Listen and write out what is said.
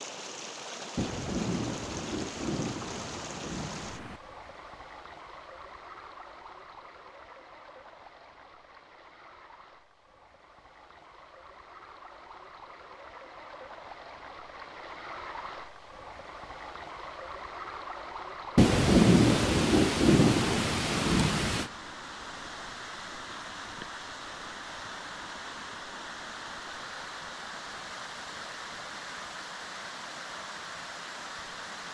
(no speech)